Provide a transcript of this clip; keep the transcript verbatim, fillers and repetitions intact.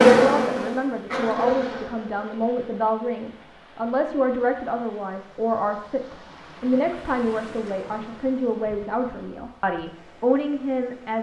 Remember that you are always to come down the moment the bell rings, unless you are directed otherwise, or are sick. And the next time you are so late, I shall send you away without your meal. Owning him as